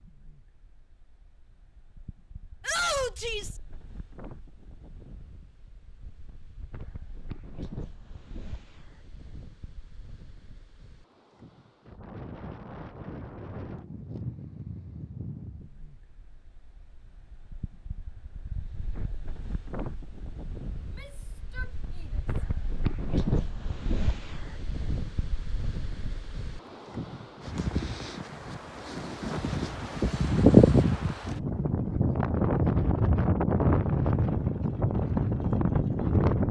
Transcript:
Oh, jeez!